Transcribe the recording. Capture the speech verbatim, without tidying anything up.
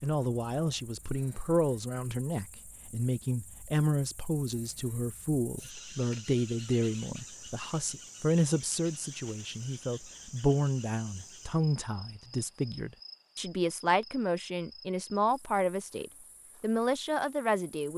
and all the while she was putting pearls round her neck and making amorous poses to her fool, Lord David Darrymore, the hussy, for in his absurd situation he felt borne down, tongue-tied, disfigured. Should be a slight commotion in a small part of a state. The militia of the residue